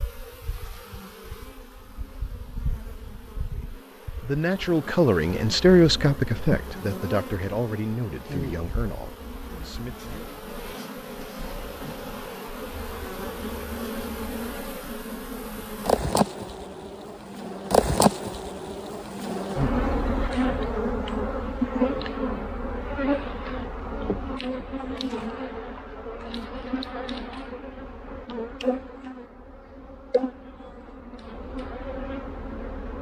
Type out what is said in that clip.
The natural coloring and stereoscopic effect that the Doctor had already noted through young Ernol. Smith.